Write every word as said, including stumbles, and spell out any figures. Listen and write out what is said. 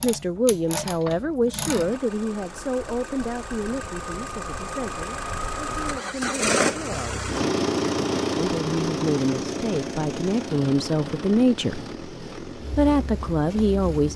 Mister Williams, however, was sure that he had so opened out the iniquities of the dissenter that he had condemned well, and that he had made a mistake by connecting himself with the major. But at the club he always